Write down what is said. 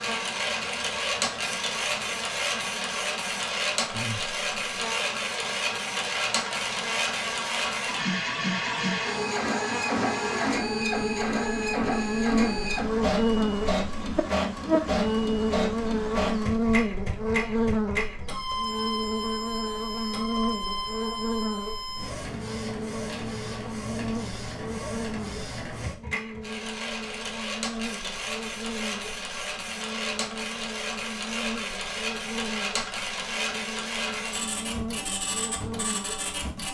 (no speech)